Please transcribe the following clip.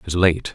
is late.